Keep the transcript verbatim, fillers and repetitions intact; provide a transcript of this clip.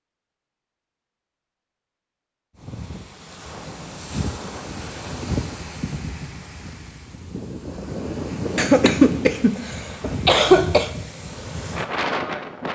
(no speech)